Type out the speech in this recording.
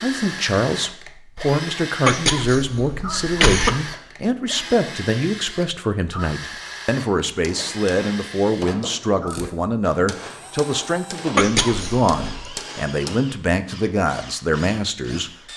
I think Charles, poor Mr. Carton deserves more consideration and respect than you expressed for him tonight." Then for a space Sled and the four winds struggled with one another till the strength of the winds was gone, and they limped back to the gods, their masters,